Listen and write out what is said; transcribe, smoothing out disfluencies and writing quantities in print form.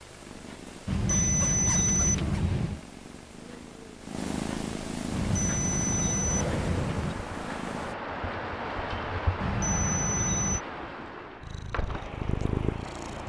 (no speech)